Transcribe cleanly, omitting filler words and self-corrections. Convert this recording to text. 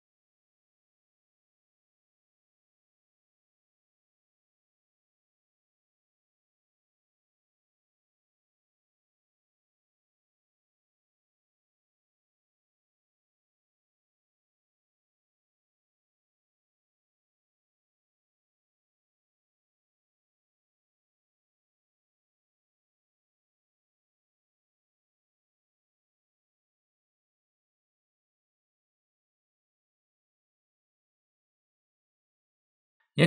(no speech)